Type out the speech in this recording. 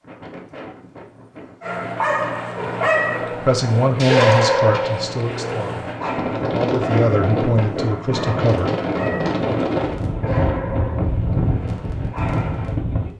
Pressing one hand on his cart, he still explored, while with the other he pointed to a crystal cupboard.